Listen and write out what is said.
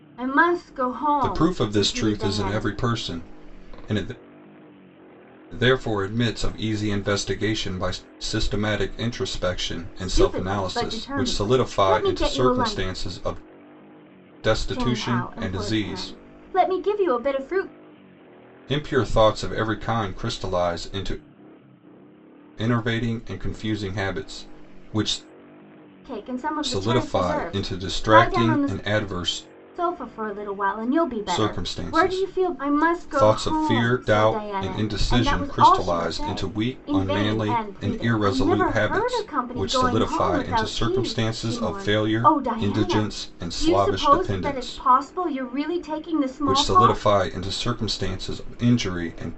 I must go home. The proof of this truth is in every person, and it therefore admits of easy investigation by systematic introspection and self-analysis, which solidify into circumstances of destitution and disease. Let me give you a bit of fruit. Impure thoughts of every kind crystallize into enervating and confusing habits, which solidify into distracting and adverse sofa for a little while and you'll be better. Circumstances. Where do you feel I must go Thoughts home, of fear, doubt, and indecision crystallize into weak, unmanly, and irresolute habits, which solidify into circumstances of failure, indigence, and slavish dependence, that it's possible you're really taking the small which solidify into circumstances of injury and